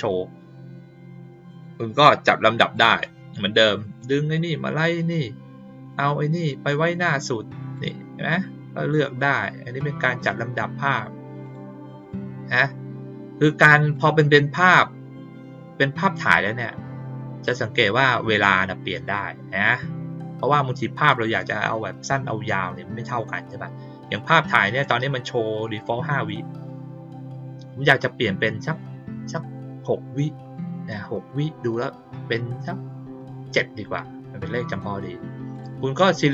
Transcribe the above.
โชว์คุณก็จับลำดับได้เหมือนเดิมดึงไอ้นี่มาไล่นี่เอาไอ้นี่ไปไว้หน้าสุดนี่เห็นไหมก็เลือกได้อันนี้เป็นการจัดลำดับภาพนะคือการพอเป็นภาพถ่ายแล้วเนี่ยจะสังเกตว่าเวลาเปลี่ยนได้นะเพราะว่าบางทีภาพเราอยากจะเอาแบบสั้นเอายาวเนี่ยไม่เท่ากันใช่ป่ะอย่างภาพถ่ายเนี่ยตอนนี้มันโชว์ default 5 วิผมอยากจะเปลี่ยนเป็นสัก6 วินะ6 วิดูแล้วเป็นสัก7ดีกว่ามันเป็นเลขจำพอดีคุณก็